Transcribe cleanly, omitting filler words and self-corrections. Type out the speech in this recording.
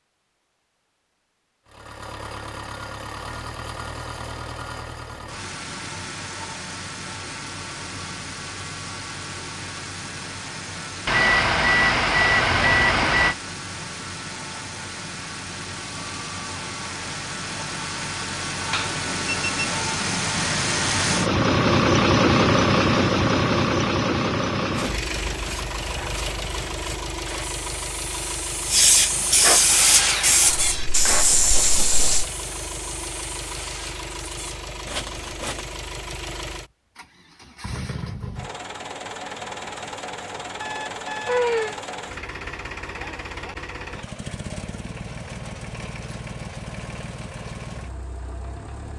(no speech)